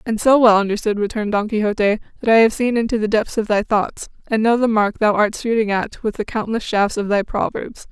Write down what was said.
"And so well understood," returned Don Quixote, "that I have seen into the depths of thy thoughts, and know the mark thou art shooting at with the countless shafts of thy proverbs.